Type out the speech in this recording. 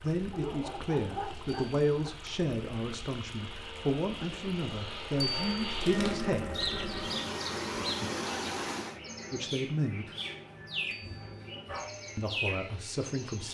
Then it is clear that the whales shared our astonishment, for one after another their huge hideous heads, which they had made, the horror of suffering from